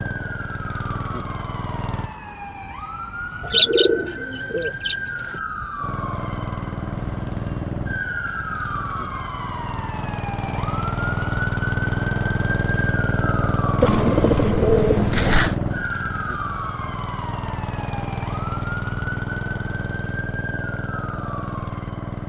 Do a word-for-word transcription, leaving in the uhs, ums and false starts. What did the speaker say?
(no speech)